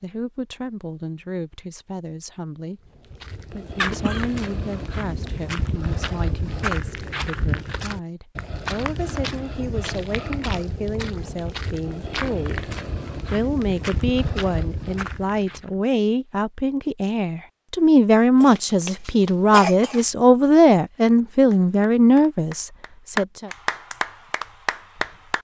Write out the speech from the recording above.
The Hoopoe trembled and drooped his feathers humbly, but when someone would have grasped him in his mighty fist, the bird cried. All of a sudden he was awakened by feeling himself being pulled. "We'll make a big one and fly it away up in the air." "To me very much as if Peter Rabbit is over there and feeling very nervous," said Tufty.